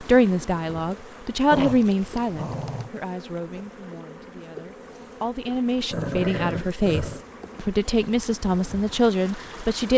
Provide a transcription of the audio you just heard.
During this dialogue the child had remained silent, her eyes roving from one to the other, all the animation fading out of her face. She offered to take Mrs. Thomas and the children, but she didn't.